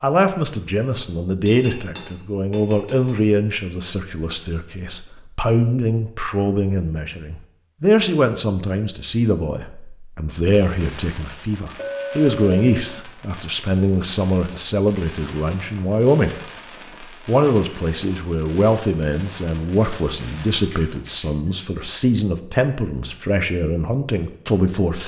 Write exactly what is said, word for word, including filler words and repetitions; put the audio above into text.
I left Mister Jimison and the day detective going over every inch of the circular staircase, pounding, probing and measuring. There she went sometimes to see the boy, and there he had taken a fever. He was going east after spending the summer at a celebrated ranch in Wyoming. One of those places where wealthy men send worthless and dissipated sons for a season of temperance, fresh air and hunting, till before